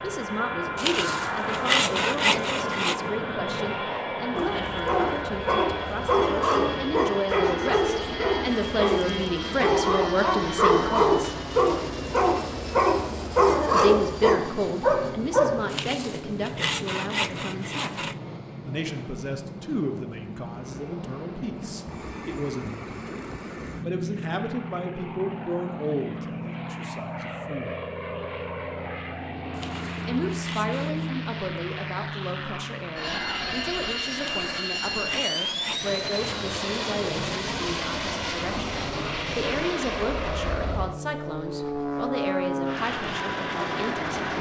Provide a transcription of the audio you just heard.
Mrs. Mott was jubilant at the thought of the little interest in this great question, and glad for an opportunity to cross the veranda and enjoy a little rest, and the pleasure of meeting friends who had worked in the same cause. The day was bitter cold, and Mrs. Mott begged of the conductor to allow her to come inside. The nation possessed two of the main causes of internal peace. It was a new country, but it was inhabited by a people grown old in the exercise of freedom. It moves spirally and upwardly about the low-pressure area until it reaches a point in the upper air where it goes with the same gyrations in the opposite direction. The areas of low pressure are called cyclones, while the areas of high pressure are called anticyclones.